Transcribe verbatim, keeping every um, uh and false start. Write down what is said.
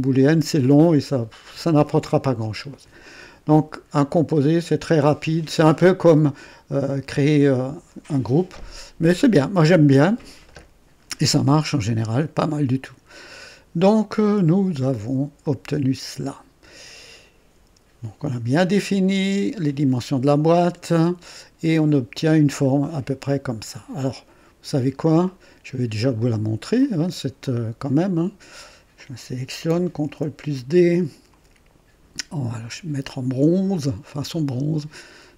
booléenne, c'est long et ça, ça n'apportera pas grand-chose. Donc un composé, c'est très rapide, c'est un peu comme euh, créer euh, un groupe, mais c'est bien, moi j'aime bien, et ça marche en général pas mal du tout. Donc euh, nous avons obtenu cela. Donc on a bien défini les dimensions de la boîte, et on obtient une forme à peu près comme ça. Alors, vous savez quoi? Je vais déjà vous la montrer, hein, c'est euh, quand même, hein. Je la sélectionne, contrôle plus D, on va la mettre en bronze, façon bronze,